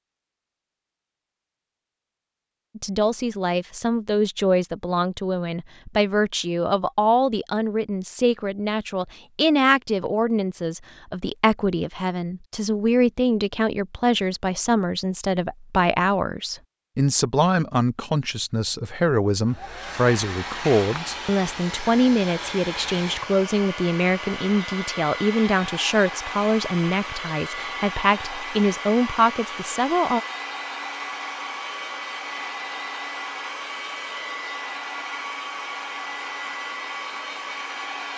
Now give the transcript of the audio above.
To Dulcie's life some of those joys that belong to women by virtue of all the unwritten, sacred, natural, inactive ordinances of the equity of heaven. 'Tis a weary thing to count your pleasures by summers instead of by hours. In sublime unconsciousness of heroism, Fraser records, in less than 20 minutes he had exchanged clothing with the American in detail, even down to shirts, collars, and neckties, had packed in his own pockets the several